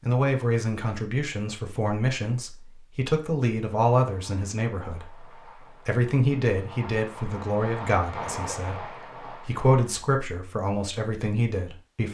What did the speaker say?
In the way of raising contributions for foreign missions, he took the lead of all others in his neighborhood. Everything he did for the glory of God, as he said. He quoted scripture for almost everything he did.